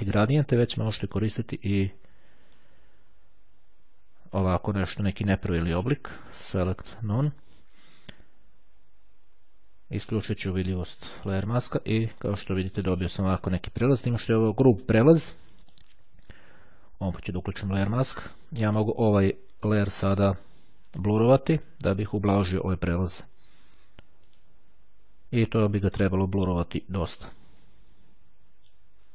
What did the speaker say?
gradijente, već možete koristiti i ovako nešto, neki nepravilni oblik, select none. Isključit ću vidljivost layer maska i kao što vidite dobio sam ovako neki prelaz, tim što je ovo grub prelaz. Opet ću da uključim layer mask. Ja mogu ovaj layer sada blurovati da bih ublažio ovaj prelaz. I to bi ga trebalo blurovati dosta.